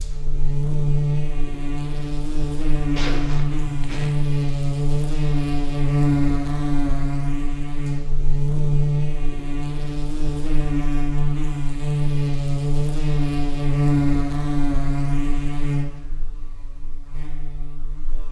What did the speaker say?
(no speech)